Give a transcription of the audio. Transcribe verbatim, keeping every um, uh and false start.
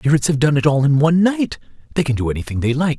Yurits have done it all in one night. They can do anything they like.